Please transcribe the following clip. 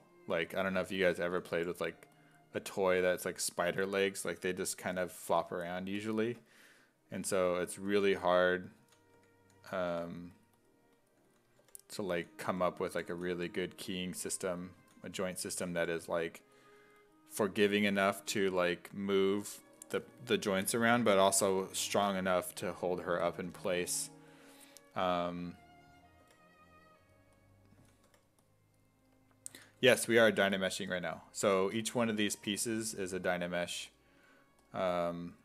Like, I don't know if you guys ever played with like a toy that's like spider legs, like they just kind of flop around usually. And so it's really hard to like come up with like a really good keying system, a joint system that is like forgiving enough to like move the joints around, but also strong enough to hold her up in place. Yes, we are Dynameshing right now. So each one of these pieces is a Dynamesh.